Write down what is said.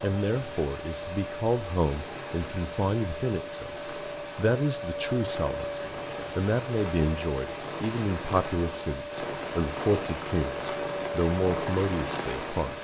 and therefore is to be called home and confined within itself. That is the true solitude, and that may be enjoyed even in populous cities or the courts of kings, though more commodiously apart.